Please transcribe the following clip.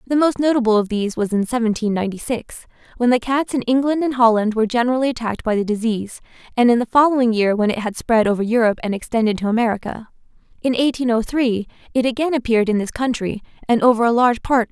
The most notable of these was in 1796, when the cats in England and Holland were generally attacked by the disease, and in the following year when it had spread over Europe and extended to America. In 1803, it again appeared in this country, and over a large part